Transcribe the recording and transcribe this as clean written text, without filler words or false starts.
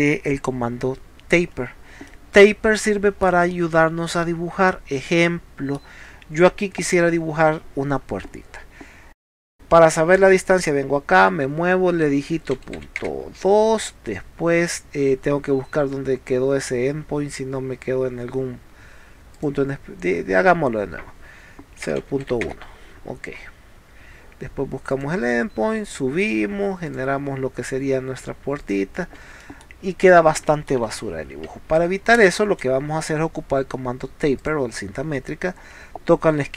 del comando taper. Taper sirve para ayudarnos a dibujar. Ejemplo, yo aquí quisiera dibujar una puertita. Para saber la distancia vengo acá, me muevo, le digito .2, después tengo que buscar dónde quedó ese endpoint si no me quedo en algún punto hagámoslo de nuevo, 0.1. ok, después buscamos el endpoint, subimos, generamos lo que sería nuestra puertita y queda bastante basura el dibujo. Para evitar eso, lo que vamos a hacer es ocupar el comando taper o el cinta métrica, tocan la esquina